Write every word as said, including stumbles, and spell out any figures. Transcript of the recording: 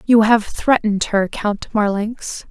You have threatened her, Count Marlanx.